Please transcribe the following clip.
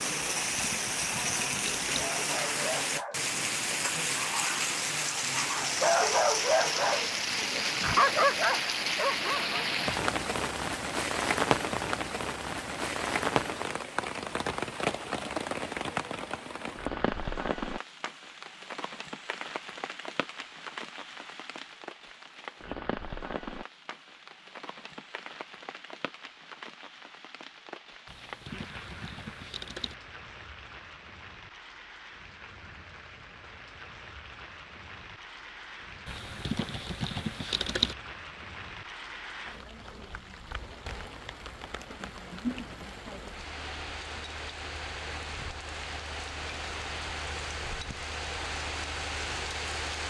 (no speech)